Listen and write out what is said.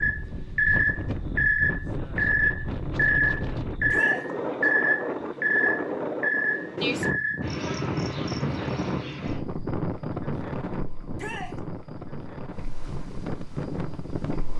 (no speech)